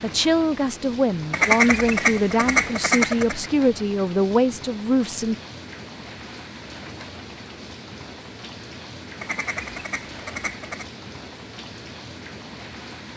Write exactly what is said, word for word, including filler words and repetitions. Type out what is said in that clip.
A chill gust of wind, wandering through the damp and sooty obscurity over the waste of roofs and